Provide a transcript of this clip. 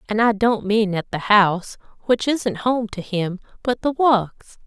And I don't mean at the house, which isn't home to him, but the works.